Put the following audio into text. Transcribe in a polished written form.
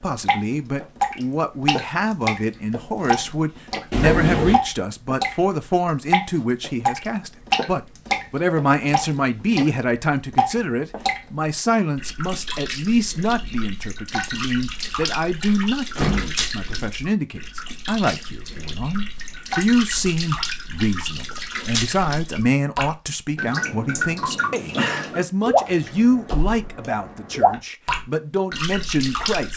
Possibly, but what we have of it in Horace would never have reached us but for the forms into which he has cast it. But whatever my answer might be, had I time to consider it, my silence must at least not be interpreted to mean that I do not believe as my profession indicates. I like you, he went on, for you seem reasonable. And besides, a man ought to speak out what he thinks as much as you like about the church, but don't mention Christ.